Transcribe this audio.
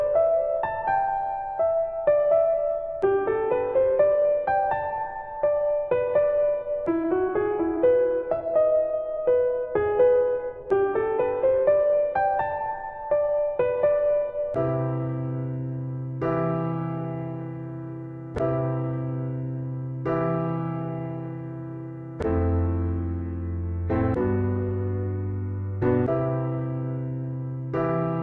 (no speech)